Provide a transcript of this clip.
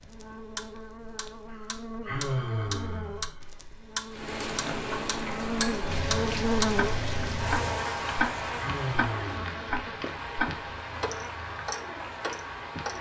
(no speech)